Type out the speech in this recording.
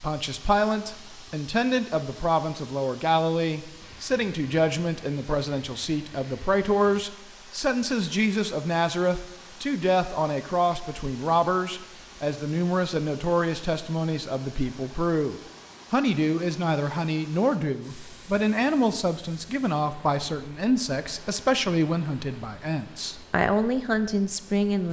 Pontius Pilate, intendant of the province of Lower Galilee, sitting to judgment in the presidential seat of the praetors, sentences Jesus of Nazareth to death on a cross between robbers, as the numerous and notorious testimonies of the people prove. Honeydew is neither honey nor dew, but an animal substance given off by certain insects, especially when hunted by ants. I only hunt in spring and